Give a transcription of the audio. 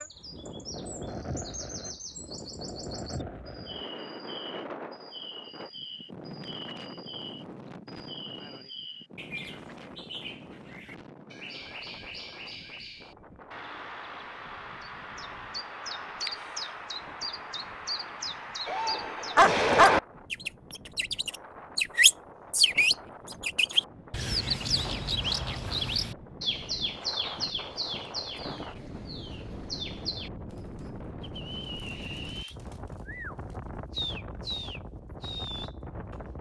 (no speech)